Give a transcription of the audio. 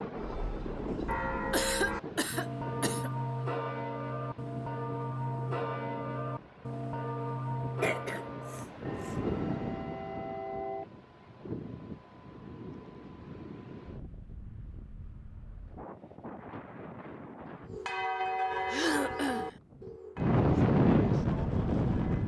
(no speech)